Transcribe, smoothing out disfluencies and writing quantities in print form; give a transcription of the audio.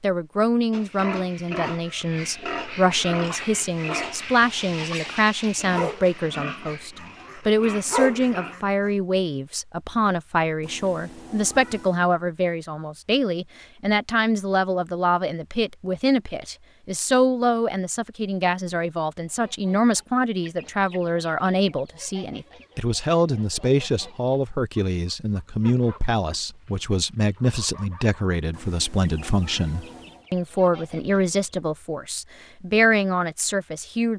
There were groanings, rumblings, and detonations, rushings, hissings, splashings, and the crashing sound of breakers on the coast. But it was the surging of fiery waves upon a fiery shore. The spectacle, however, varies almost daily, and at times the level of the lava in the pit within a pit is so low and the suffocating gases are evolved in such enormous quantities that travelers are unable to see anything. It was held in the spacious Hall of Hercules in the communal palace, which was magnificently decorated for the splendid function. Forward with an irresistible force, bearing on its surface huge